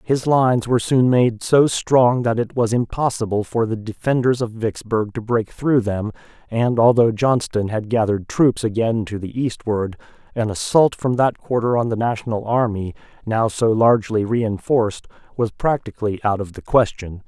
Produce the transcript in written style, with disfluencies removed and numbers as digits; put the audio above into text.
His lines were soon made so strong that it was impossible for the defenders of Vicksburg to break through them, and although Johnston had gathered troops again to the eastward, an assault from that quarter on the National army, now so largely reinforced, was practically out of the question.